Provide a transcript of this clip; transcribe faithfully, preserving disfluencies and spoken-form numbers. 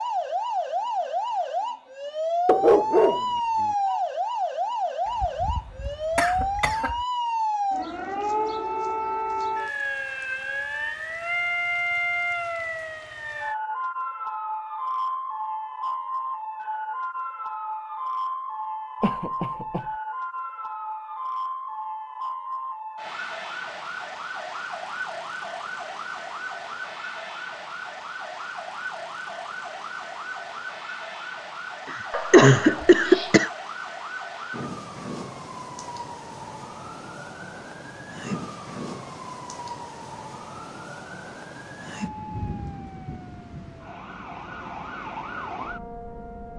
(no speech)